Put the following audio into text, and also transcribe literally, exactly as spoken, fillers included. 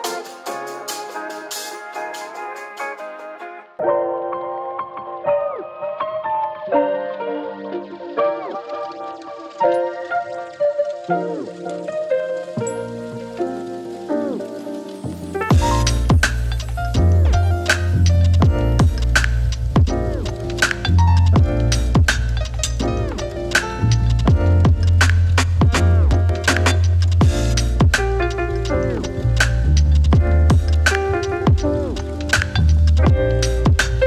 (no speech)